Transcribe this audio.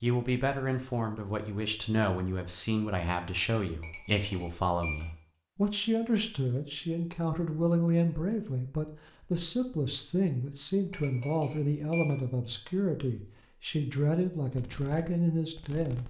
You will be better informed of what you wish to know when you have seen what I have to show you, if you will follow me." What she understood she encountered willingly and bravely, but the simplest thing that seemed to involve any element of obscurity she dreaded like a dragon in his den.